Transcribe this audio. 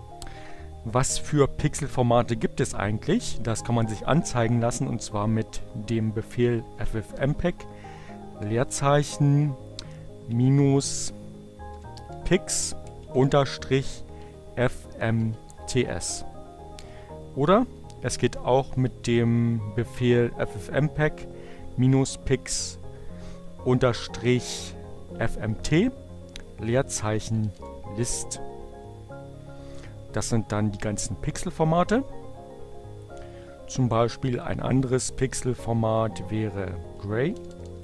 Was für Pixelformate gibt es eigentlich? Das kann man sich anzeigen lassen, und zwar mit dem Befehl ffmpeg Leerzeichen minus pix unterstrich fmts. Oder es geht auch mit dem Befehl ffmpeg minus pix unterstrich fmt Leerzeichen list. Das sind dann die ganzen Pixelformate. Zum Beispiel ein anderes Pixelformat wäre Gray.